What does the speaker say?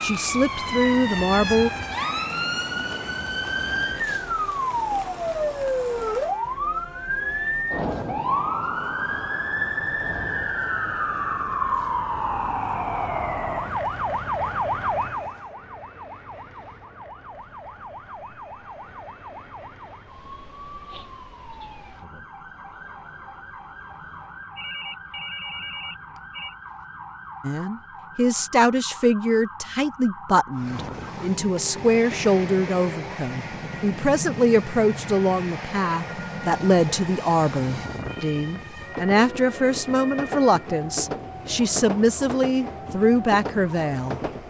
She slipped through the marble man, his stoutish figure tightly buttoned into a square-shouldered overcoat. We presently approached along the path that led to the arbor, and after a first moment of reluctance, she submissively threw back her veil.